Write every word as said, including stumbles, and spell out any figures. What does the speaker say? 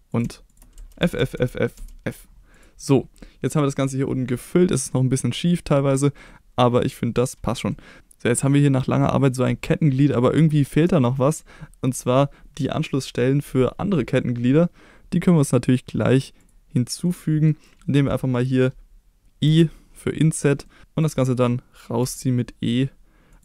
und F, F, F, F, F. So, jetzt haben wir das Ganze hier unten gefüllt. Es ist noch ein bisschen schief teilweise, aber ich finde, das passt schon. So, jetzt haben wir hier nach langer Arbeit so ein Kettenglied, aber irgendwie fehlt da noch was. Und zwar die Anschlussstellen für andere Kettenglieder. Die können wir uns natürlich gleich hinzufügen, indem wir einfach mal hier I für Inset und das Ganze dann rausziehen mit E